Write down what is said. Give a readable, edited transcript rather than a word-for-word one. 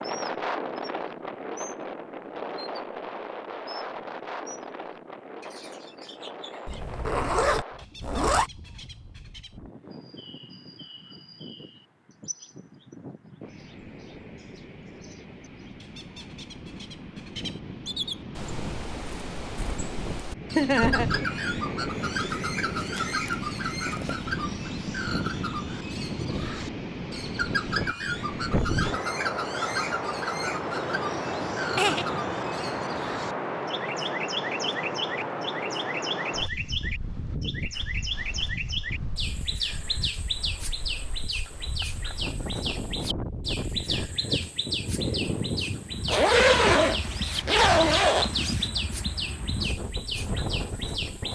(no speech)